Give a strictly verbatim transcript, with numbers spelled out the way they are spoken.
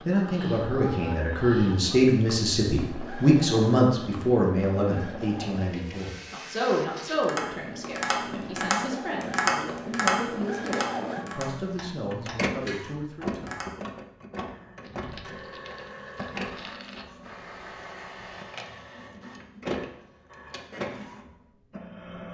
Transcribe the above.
Then I think about a hurricane that occurred in the state of Mississippi, weeks or months before May eleventh, eighteen ninety-four. Not so, not so, returned Scarecrow. He sends his friends to look and tell what he was good for. The crust of the snow has been covered two or three times.